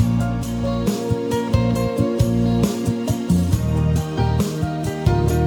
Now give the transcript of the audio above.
(no speech)